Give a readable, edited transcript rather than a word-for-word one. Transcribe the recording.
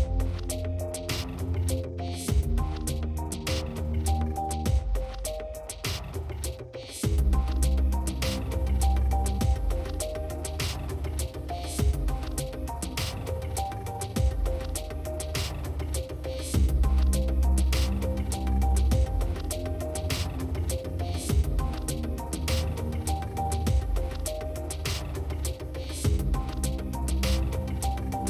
(no speech)